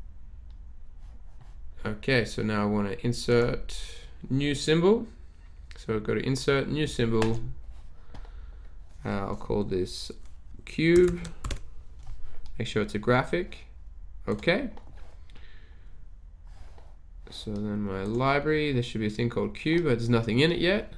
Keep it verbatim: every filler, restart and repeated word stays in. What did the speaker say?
Okay, so now I want to insert new symbol. So go to insert new symbol. Uh, I'll call this cube. Make sure it's a graphic. Okay. So then my library, there should be a thing called cube, but there's nothing in it yet.